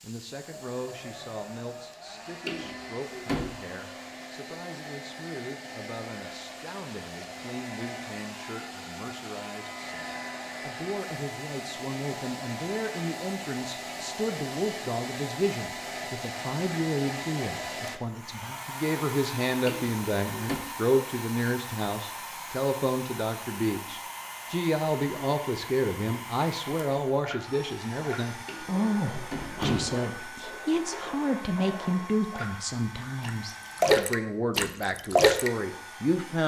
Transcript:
In the second row, she saw Milt's stiffish, rope-colored hair, surprisingly smooth above an astoundingly clean blue tan shirt of mercerized silk. A door at his right swung open, and there in the entrance stood the wolf dog of his vision, with a 5-year-old girl upon its back. He gave her his hand up the embankment, drove to the nearest house, telephoned to Dr. Beach. Gee, I'll be awfully scared of him. I swear I'll wash his dishes and everything. Oh, she said, it's hard to make him do things sometimes. To bring Wardward back to his story, you found